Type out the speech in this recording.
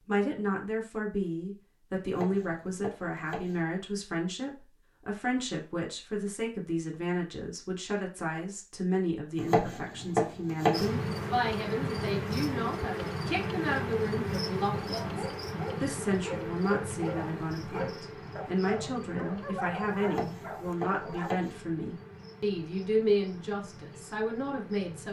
Might it not therefore be that the only requisite for a happy marriage was friendship? A friendship which, for the sake of these advantages, would shut its eyes to many of the imperfections of humanity? By heavens, if they do not, I will kick them out of the room for blockheads. This century will not see that Bonaparte, and my children, if I have any, will not be rent from me. Indeed, you do me injustice. I would not have made so